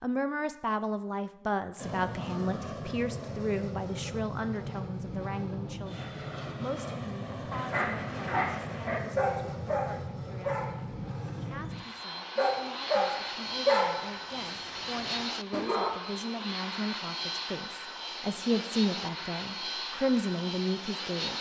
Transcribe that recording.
A murmurous babble of life buzzed about the hamlet, pierced through by the shrill undertones of the wrangling children, most of whom paused in their play to scan the visitors with alert curiosity. He asked himself what madness had come over him, and again for an answer rose up the vision of Magdalen Crawford's face, as he had seen it that day, crimsoning beneath his gaze.